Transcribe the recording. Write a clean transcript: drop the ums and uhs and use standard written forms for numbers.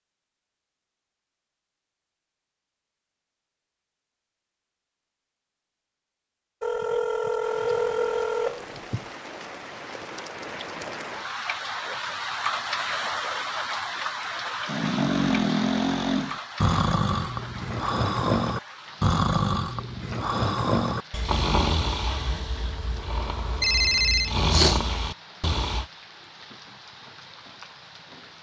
(no speech)